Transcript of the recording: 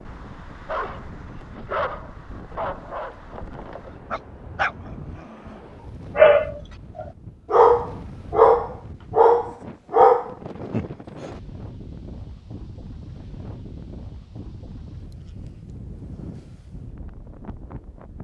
(no speech)